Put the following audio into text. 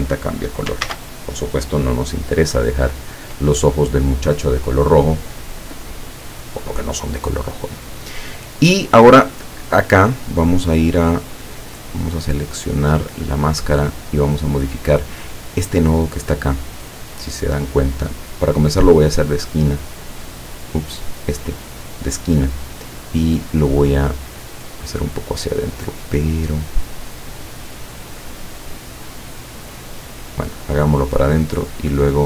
tinta cambia color. Por supuesto no nos interesa dejar los ojos del muchacho de color rojo, porque no son de color rojo. Y ahora acá vamos a seleccionar la máscara y vamos a modificar este nodo que está acá. Si se dan cuenta, para comenzar lo voy a hacer de esquina. De esquina, y lo voy a hacer un poco hacia adentro, pero bueno, hagámoslo para adentro y luego